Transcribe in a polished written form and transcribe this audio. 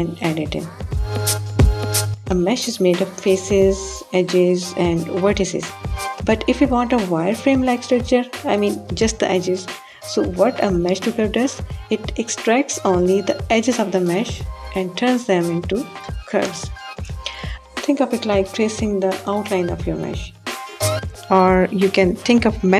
and add it in. A mesh is made of faces, edges and vertices. But if you want a wireframe like structure, just the edges, so what a mesh looker does, it extracts only the edges of the mesh and turns them into curves. Think of it like tracing the outline of your mesh. Or you can think of mesh